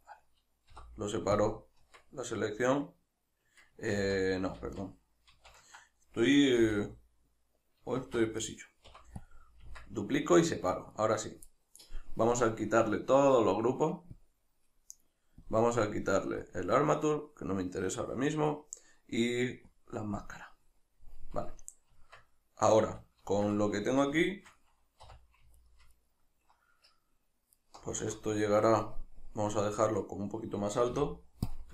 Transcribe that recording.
Lo separo la selección. No, perdón. Hoy estoy pesillo. Duplico y separo. Ahora sí. Vamos a quitarle todos los grupos. Vamos a quitarle el armature, que no me interesa ahora mismo, y las máscaras. Vale. Ahora, con lo que tengo aquí, pues esto llegará, vamos a dejarlo como un poquito más alto.